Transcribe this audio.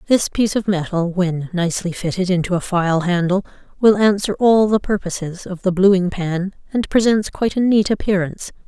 This piece of metal, when nicely fitted into a file handle, will answer all the purposes of the bluing pan and presents quite a neat appearance